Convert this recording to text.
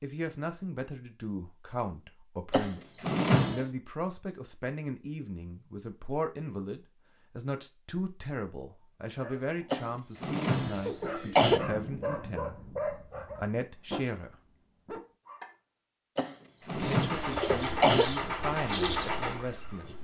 If you have nothing better to do, Count or Prince, and if the prospect of spending an evening with a poor invalid is not too terrible, I shall be very charmed to see you tonight between 7 and 10. Annette Scherer. Mitchell produced movies pioneered as an investment